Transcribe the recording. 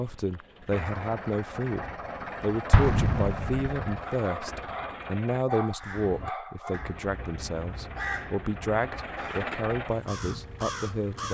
Often they had had no food. They were tortured by fever and thirst, and now they must walk, if they could drag themselves, or be dragged or carried by others up the hill to